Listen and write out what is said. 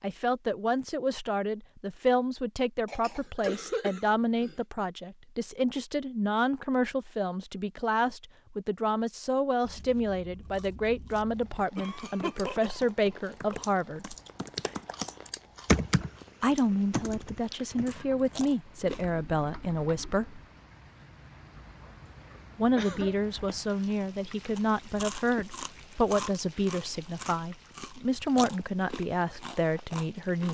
I felt that once it was started, the films would take their proper place and dominate the project. Disinterested, non-commercial films to be classed with the dramas so well stimulated by the great drama department under Professor Baker of Harvard. I don't mean to let the Duchess interfere with me, said Arabella in a whisper. One of the beaters was so near that he could not but have heard. But what does a beater signify? Mr. Morton could not be asked there to meet her niece.